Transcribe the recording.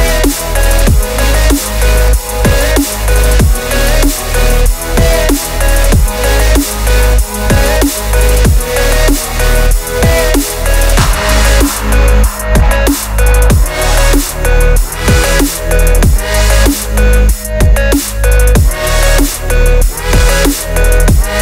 (no speech)